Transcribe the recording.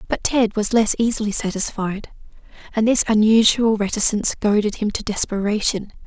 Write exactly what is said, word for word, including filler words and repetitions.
But Ted was less easily satisfied, and this unusual reticence goaded him to desperation.